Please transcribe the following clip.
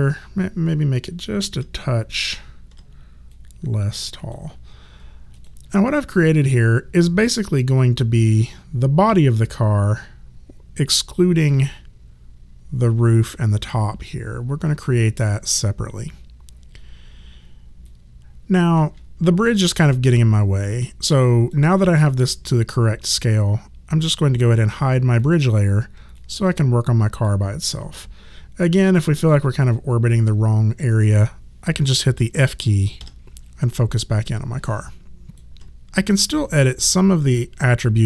maybe make it just a touch less tall. Now what I've created here is basically going to be the body of the car, excluding the roof and the top here. We're going to create that separately. Now the bridge is kind of getting in my way, so now that I have this to the correct scale, I'm just going to go ahead and hide my bridge layer so I can work on my car by itself. Again, if we feel like we're kind of orbiting the wrong area, I can just hit the F key and focus back in on my car. I can still edit some of the attributes